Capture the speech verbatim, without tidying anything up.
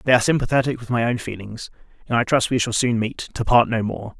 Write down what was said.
They are sympathetic with my own feelings, and I trust we shall soon meet to part no more.